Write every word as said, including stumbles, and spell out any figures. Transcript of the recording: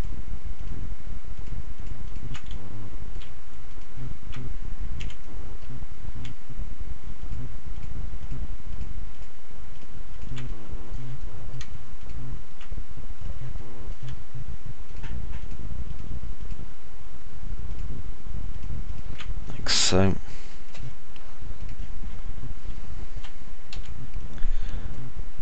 Like so.